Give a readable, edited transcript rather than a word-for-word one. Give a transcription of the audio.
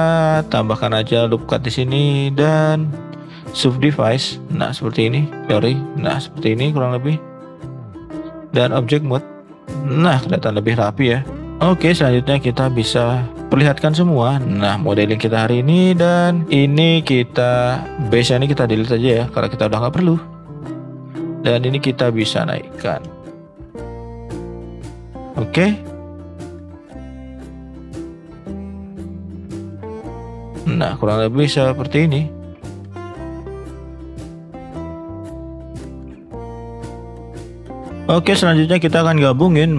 tambahkan aja loop cut di sini dan subdevice. Nah seperti ini, nah seperti ini kurang lebih. Dan object mode. Nah kelihatan lebih rapi ya. Oke, selanjutnya kita bisa perlihatkan semua. Nah modeling kita hari ini, dan ini kita base ini kita delete aja ya karena kita udah nggak perlu. Dan ini kita bisa naikkan. Oke. Nah kurang lebih seperti ini. Oke, selanjutnya kita akan gabungin